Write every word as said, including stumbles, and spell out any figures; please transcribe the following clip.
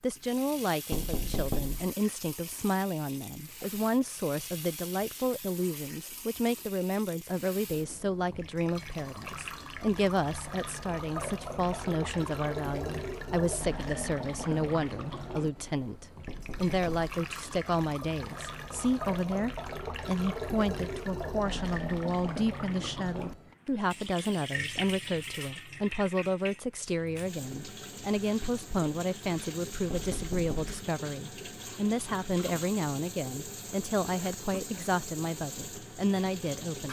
This general liking for the children and instinct of smiling on them is one source of the delightful illusions which make the remembrance of early days so like a dream of paradise, and give us, at starting, such false notions of our value. I was sick of the service, and no wonder, a lieutenant. And they're likely to stick all my days. See, over there? And he pointed to a portion of the wall deep in the shadow. Through half a dozen others, and recurred to it, and puzzled over its exterior again, and again postponed what I fancied would prove a disagreeable discovery. And this happened every now and again, until I had quite exhausted my budget, and then I did open